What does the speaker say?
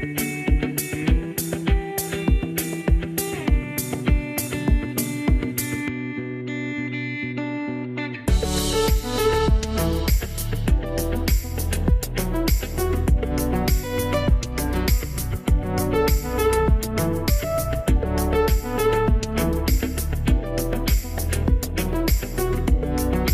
(no speech)